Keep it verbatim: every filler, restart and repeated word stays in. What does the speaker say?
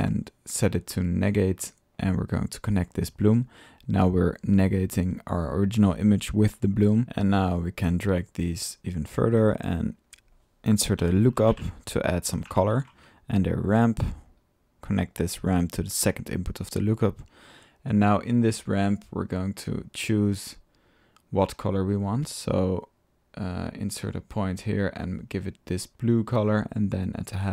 and set it to negate, and we're going to connect this bloom. Now we're negating our original image with the bloom, and now we can drag these even further and insert a lookup to add some color and a ramp. Connect this ramp to the second input of the lookup, and now in this ramp we're going to choose what color we want. So uh, insert a point here and give it this blue color, and then at the